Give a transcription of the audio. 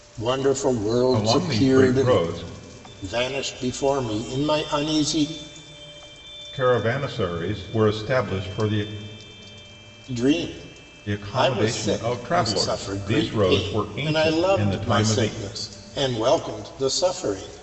Wonderful worlds appeared and vanished before me in my uneasy. Caravansaries were established for the dream. The accommodation of travelers. These roads were ancient in the time of sickness and welcomed the suffering.